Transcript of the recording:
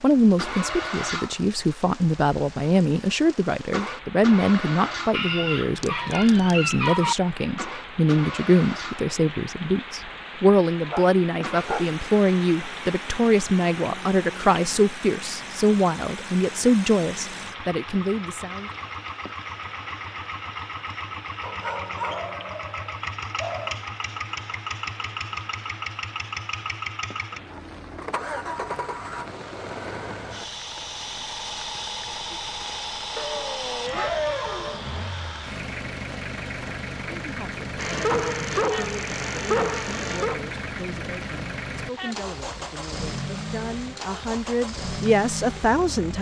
One of the most conspicuous of the chiefs who fought in the Battle of Miami assured the writer the red men could not fight the warriors with long knives and leather stockings, meaning the dragoons with their sabers and boots. Whirling the bloody knife up at the imploring youth, the victorious Magua uttered a cry so fierce, so wild, and yet so joyous that it conveyed the sound. Done 100, yes, 1,000 times.